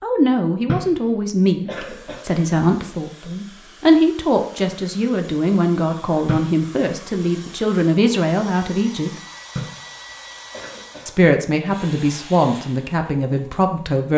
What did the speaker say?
"Oh no, he wasn't always meek," said his aunt thoughtfully, "and he talked just as you are doing when God called on him first to lead the children of Israel out of Egypt." Spirits may happen to be swamped in the capping of impromptu